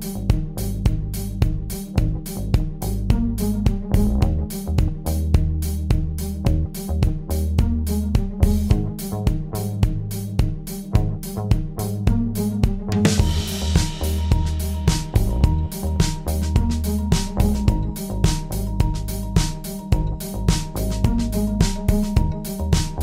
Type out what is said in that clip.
(no speech)